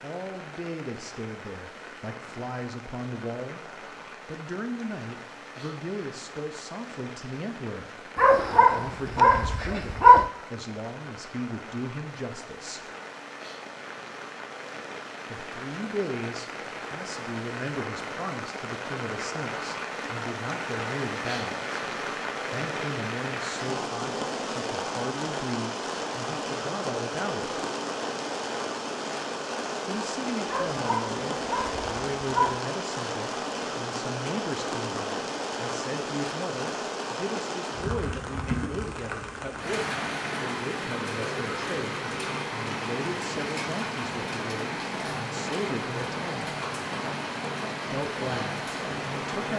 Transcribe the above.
All day they stayed there, like flies upon the wall. But during the night, Virgilius stole softly to the emperor, and offered him his freedom, as long as he would do him justice. For 3 days, Cassidy remembered his promise to the king of the Snakes, and did not go near the battles. Then came a morning so hot he could hardly breathe, and he forgot all about it. He was sitting at home one morning, poring over the medicine book, when some neighbors came by, and said to his mother, "Give us this boy that we may go together to cut wood." For woodcutting was their trade, and they loaded several donkeys with the wood, and sold it in the town. Felt glad, and took